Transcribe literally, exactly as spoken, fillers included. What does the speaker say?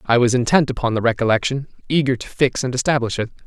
I was intent upon the recollection, eager to fix and establish it.